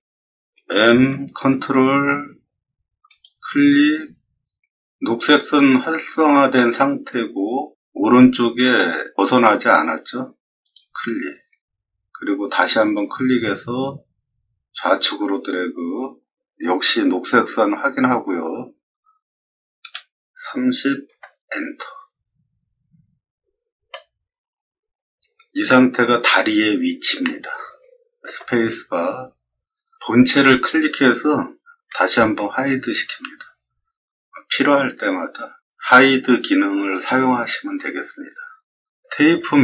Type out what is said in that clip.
M 컨트롤 클릭. 녹색선 활성화된 상태고 오른쪽에 벗어나지 않았죠. 클릭. 그리고 다시 한번 클릭해서 좌측으로 드래그. 역시 녹색선 확인하고요. 30 엔터. 이 상태가 다리의 위치입니다. 스페이스바. 본체를 클릭해서 다시 한번 하이드 시킵니다. 필요할 때마다 하이드 기능을 사용하시면 되겠습니다. 테이프